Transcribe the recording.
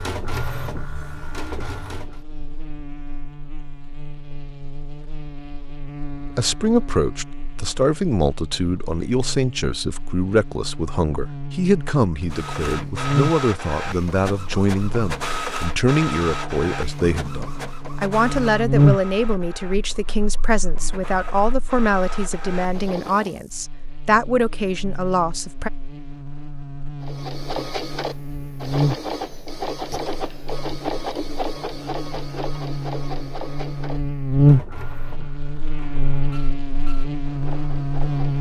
As spring approached, the starving multitude on Ile Saint-Joseph grew reckless with hunger. He had come, he declared, with no other thought than that of joining them, and turning Iroquois as they had done. I want a letter that will enable me to reach the king's presence without all the formalities of demanding an audience. That would occasion a loss of